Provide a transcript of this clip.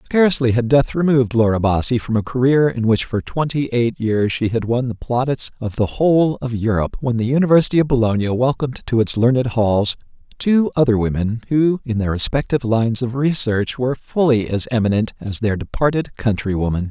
Scarcely had death removed Laura Bassi from a career in which for 28 years she had won the plaudits of the whole of Europe when the University of Bologna welcomed to its learned halls 2 other women who, in their respective lines of research, were fully as eminent as their departed countrywoman.